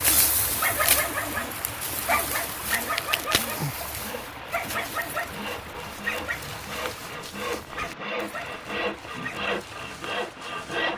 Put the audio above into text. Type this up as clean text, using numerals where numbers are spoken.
(no speech)